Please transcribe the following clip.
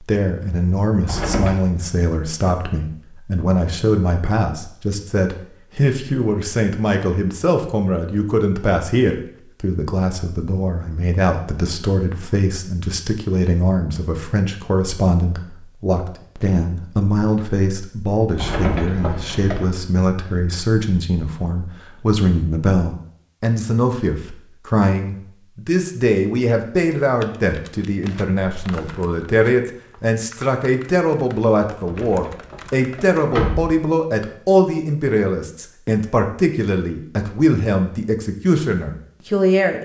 There, an enormous smiling sailor stopped me, and when I showed my pass, just said, "If you were St. Michael himself, comrade, you couldn't pass here." Through the glass of the door, I made out the distorted face and gesticulating arms of a French correspondent, locked Dan, a mild-faced, baldish figure in a shapeless military surgeon's uniform, was ringing the bell, and Zinoviev, crying, "This day we have paid our debt to the international proletariat and struck a terrible blow at the war, a terrible body blow at all the imperialists, and particularly at Wilhelm the Executioner." Peculiarity.